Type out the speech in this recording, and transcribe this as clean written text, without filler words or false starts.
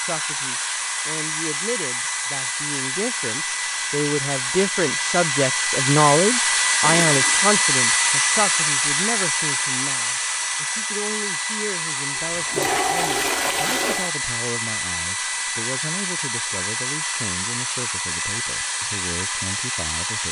Socrates, and he admitted that being different, they would have different subjects of knowledge. Ion is confident that Socrates would never think him mad, if he could only hear his embellishment only. I looked with all the power of my eyes, but was unable to discover the least change in the surface of the paper. If it were 25 or 30